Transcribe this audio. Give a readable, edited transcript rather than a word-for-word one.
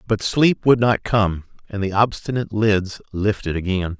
But sleep would not come, and the obstinate lids lifted again.